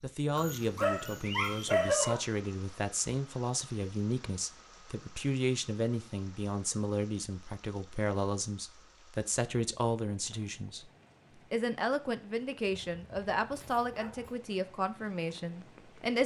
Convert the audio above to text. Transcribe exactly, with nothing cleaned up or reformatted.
The theology of the utopian rulers would be saturated with that same philosophy of uniqueness, the repudiation of anything beyond similarities and practical parallelisms, that saturates all their institutions. Is an eloquent vindication of the apostolic antiquity of confirmation, and is